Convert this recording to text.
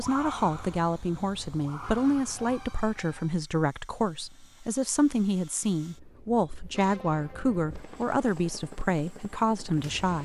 was not a halt the galloping horse had made, but only a slight departure from his direct course, as if something he had seen, wolf, jaguar, cougar, or other beast of prey, had caused him to shy.